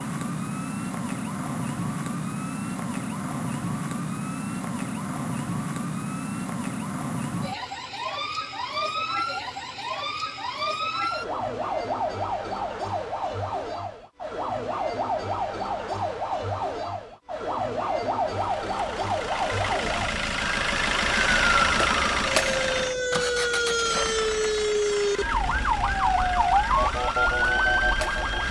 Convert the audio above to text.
(no speech)